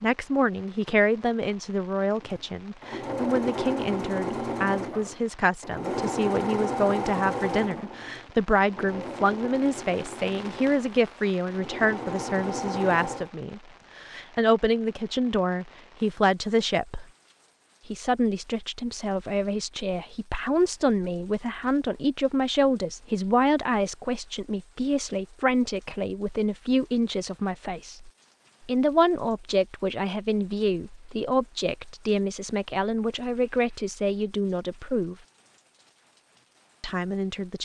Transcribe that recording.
Next morning he carried them into the royal kitchen, and when the king entered, as was his custom, to see what he was going to have for dinner, the bridegroom flung them in his face, saying, "Here is a gift for you in return for the services you asked of me." And opening the kitchen door, he fled to the ship. He suddenly stretched himself over his chair. He pounced on me with a hand on each of my shoulders. His wild eyes questioned me fiercely, frantically, within a few inches of my face. In the one object which I have in view, the object, dear Mrs. Macallan, which I regret to say you do not approve. Timon entered the